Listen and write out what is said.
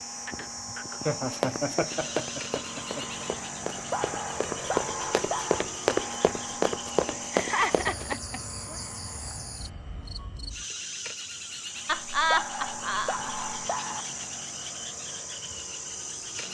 (no speech)